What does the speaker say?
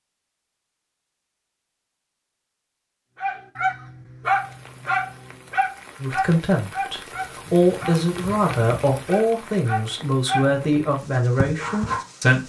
With contempt? Or is it rather of all things most worthy of veneration?